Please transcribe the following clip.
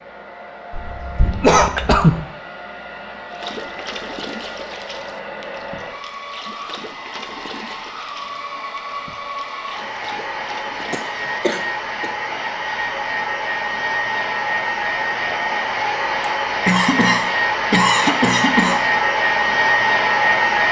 (no speech)